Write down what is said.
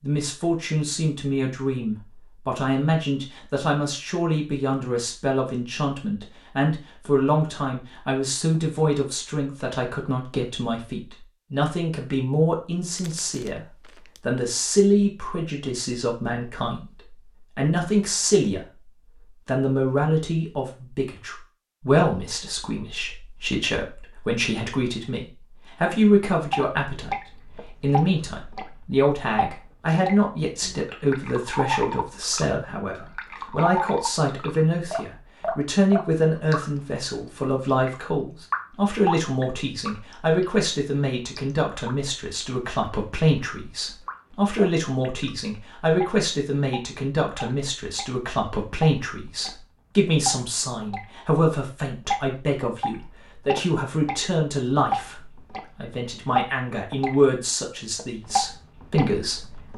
The misfortune seemed to me a dream, but I imagined that I must surely be under a spell of enchantment, and for a long time I was so devoid of strength that I could not get to my feet. Nothing can be more insincere than the silly prejudices of mankind, and nothing sillier than the morality of bigotry. "Well, Mr. Squeamish," she chirped when she had greeted me, "have you recovered your appetite?" In the meantime, the old hag— I had not yet stepped over the threshold of the cell, however, when I caught sight of Enothea returning with an earthen vessel full of live coals. After a little more teasing, I requested the maid to conduct her mistress to a clump of plane trees. "Give me some sign, however faint, I beg of you, that you have returned to life." I vented my anger in words such as these. Fingers